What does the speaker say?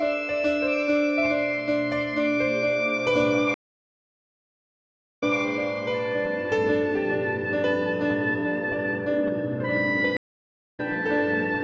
(no speech)